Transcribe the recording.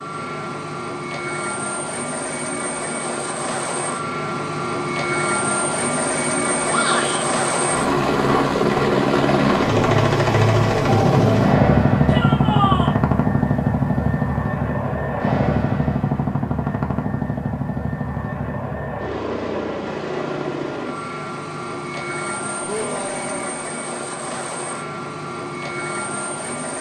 (no speech)